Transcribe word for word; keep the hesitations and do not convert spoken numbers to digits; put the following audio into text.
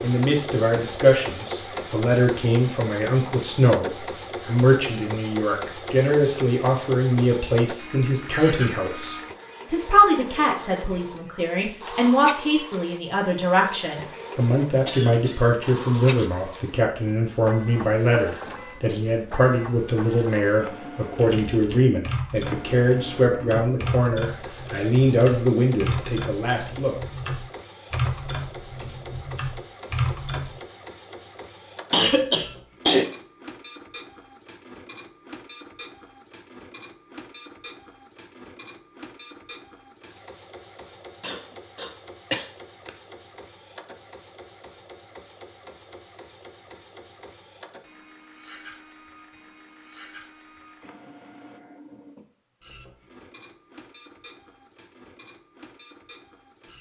In the midst of our discussions, a letter came from my Uncle Snow, a merchant in New York, generously offering me a place in his counting house. "'Tis probably the cat," said Policeman Cleary, and walked hastily in the other direction. A month after my departure from Rivermouth, the captain informed me by letter that he had parted with the little mare according to agreement. As the carriage swept round the corner, I leaned out of the window to take a last look.